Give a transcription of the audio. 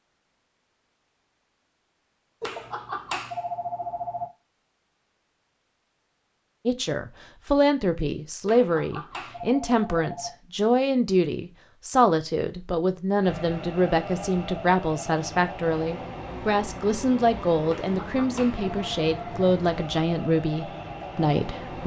Nature, philanthropy, slavery, intemperance, joy and duty, solitude, but with none of them did Rebecca seem to grapple satisfactorily. Grass glistened like gold, and the crimson paper shade glowed like a giant ruby. Night.